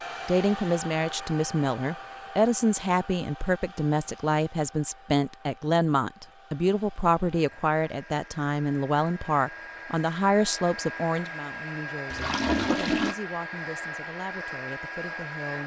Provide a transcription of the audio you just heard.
Dating from his marriage to Miss Miller, Edison's happy and perfect domestic life has been spent at Glenmont, a beautiful property acquired at that time in Llewellyn Park on the higher slopes of Orange Mountain, New Jersey, within easy walking distance of the laboratory at the foot of the hill